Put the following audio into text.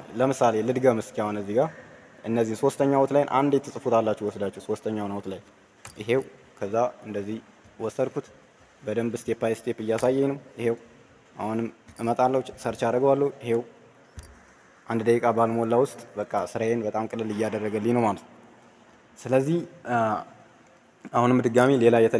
ለምሳሌ ልድገም እስኪ አሁን እዚህ ጋር እነዚህ ሶስተኛው አውትላይን አንዴ ተጽፉታላችሁ ወስዳችሁ ሶስተኛው አውትላይን ይሄው ከዛ እንደዚህ ወሰርኩት በደንብ ስቴፕ ባይ ስቴፕ እያሳየኝ ነው ይሄው አሁንም እመጣለሁ ሰርች አደርጋለሁ ይሄው አንድ ደቂቃ ባልሞላ ውስጥ በቃ ስራዬን በጣም ቅልል እያደረገልኝ ነው ማለት ስለዚህ አሁንም ድጋሚ ሌላ